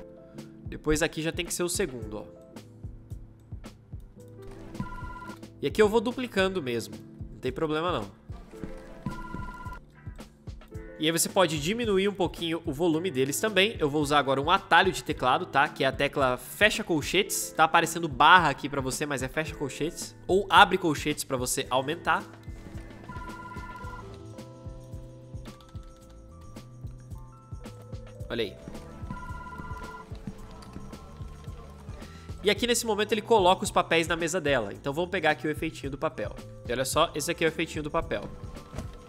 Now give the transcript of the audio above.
Depois aqui já tem que ser o segundo, ó. E aqui eu vou duplicando mesmo. Não tem problema não. E aí você pode diminuir um pouquinho o volume deles também. Eu vou usar agora um atalho de teclado, tá? Que é a tecla fecha colchetes. Tá aparecendo barra aqui pra você, mas é fecha colchetes. Ou abre colchetes pra você aumentar. Olha aí. E aqui nesse momento ele coloca os papéis na mesa dela. Então vamos pegar aqui o efeitinho do papel. E olha só, esse aqui é o efeitinho do papel.